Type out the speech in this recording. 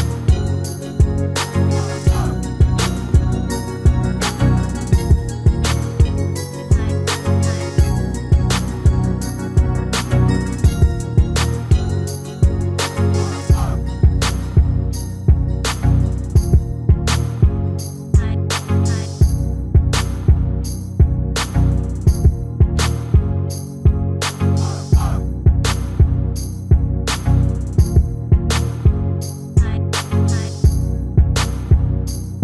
(no speech)